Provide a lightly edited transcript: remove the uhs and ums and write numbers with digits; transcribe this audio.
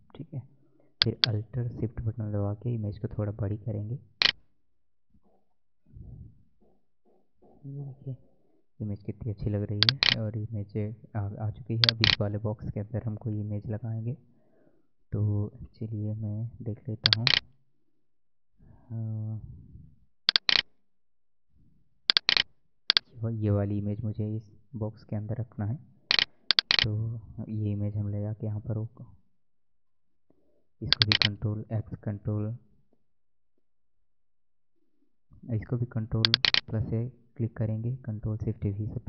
ठीक है। फिर अल्टर शिफ्ट बटन दबा के इमेज को थोड़ा बड़ी करेंगे। देखिए इमेज कितनी अच्छी लग रही है और इमेज आ चुकी है। अब इस वाले बॉक्स के अंदर हम कोई इमेज लगाएंगे, तो चलिए मैं देख लेता हूँ। ये वाली इमेज मुझे इस बॉक्स के अंदर रखना है, तो ये इमेज हम ले जाके यहाँ पर इसको भी कंट्रोल प्लस से क्लिक करेंगे, कंट्रोल शिफ्ट वी से